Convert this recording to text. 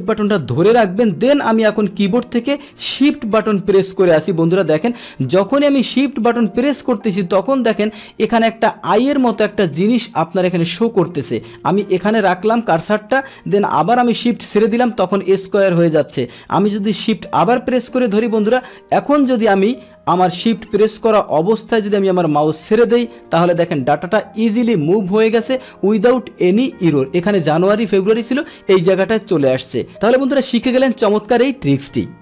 বাটনটা ধরে রাখবেন। দেন আমি এখন কিবোর্ড থেকে শিফট বাটন প্রেস করে আসি। বন্ধুরা দেখেন যখনই আমি শিফট বাটন প্রেস করতেছি তখন দেখেন এখানে একটা আইয়ের মতো একটা জিনিস আপনার এখানে শো করতেছে। আমি এখানে রাখলাম কারসারটা, দেন আবার আমি শিফট ছেড়ে দিলাম, তখন স্কোয়ার হয়ে যাচ্ছে। আমি যদি শিফট আবার প্রেস করে ধরি বন্ধুরা, এখন যদি আমি আমার শিফট প্রেস করা অবস্থায় যদি আমি আমার মাউস ছেড়ে দেই তাহলে দেখেন ডাটাটা ইজিলি মুভ হয়ে গেছে উইদাউট এনি এরর। এখানে জানুয়ারি ফেব্রুয়ারি ছিল, এই জায়গাটায় চলে আসছে। তাহলে বন্ধুরা শিখে গেলেন চমৎকার এই ট্রিক্সটি।